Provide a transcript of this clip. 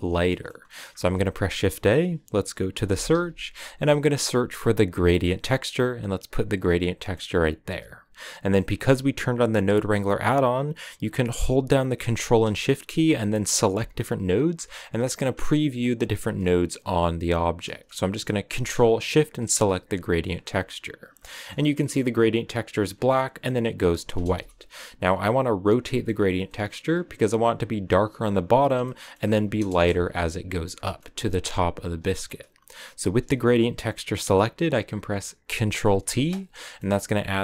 lighter. So I'm going to press Shift A, let's go to the search, and I'm going to search for the gradient texture, and let's put the gradient texture right there. And then because we turned on the Node Wrangler add-on, you can hold down the Control and Shift key and then select different nodes, and that's going to preview the different nodes on the object. So I'm just going to Control Shift and select the gradient texture. And you can see the gradient texture is black and then it goes to white. Now I want to rotate the gradient texture because I want it to be darker on the bottom and then be lighter as it goes up to the top of the biscuit. So with the gradient texture selected, I can press Control T, and that's going to add